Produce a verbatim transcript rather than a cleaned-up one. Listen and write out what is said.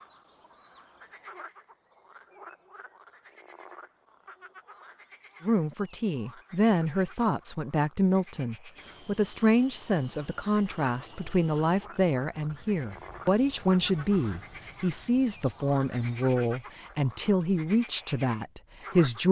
room for tea. Then her thoughts went back to Milton, with a strange sense of the contrast between the life there and here. What each one should be, he seized the form and role, and till he reached to that, his joy